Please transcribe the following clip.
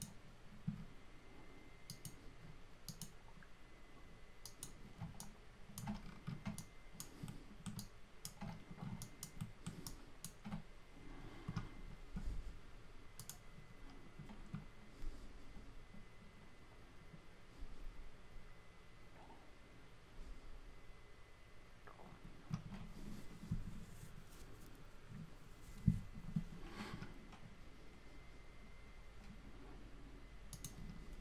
(no speech)